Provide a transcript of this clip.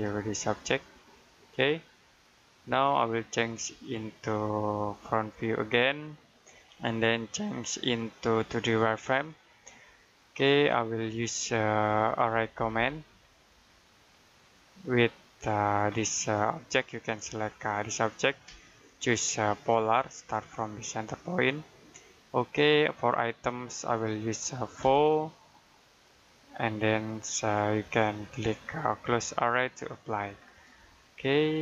already subject. Okay, now I will change into front view again, and then change into 2D wireframe. Okay, I will use array command with this object. You can select this object, choose polar, start from the center point. Okay, for items I will use 4, and then you can click close array to apply. Okay.